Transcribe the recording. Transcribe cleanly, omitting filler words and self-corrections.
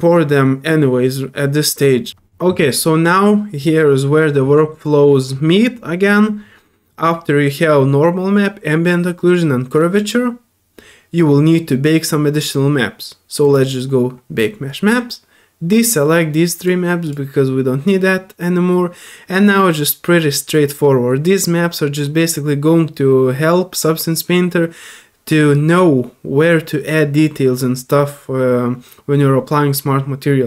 pour them anyways at this stage. Okay, so now here is where the workflows meet again. After you have normal map, ambient occlusion and curvature, you will need to bake some additional maps. So let's just go bake mesh maps. Deselect these 3 maps because we don't need that anymore. And now it's just pretty straightforward. These maps are just basically going to help Substance Painter to know where to add details and stuff when you're applying smart material.